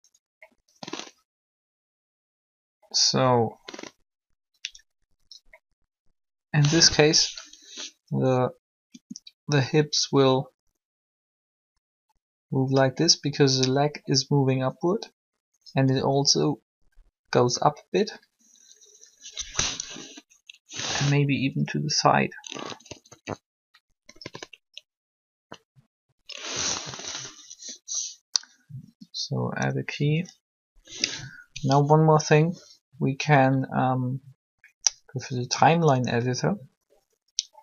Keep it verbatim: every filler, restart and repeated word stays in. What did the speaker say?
So in this case, the the hips will move like this because the leg is moving upward, and it also goes up a bit, and maybe even to the side. So add a key. Now one more thing, we can um, go for the timeline editor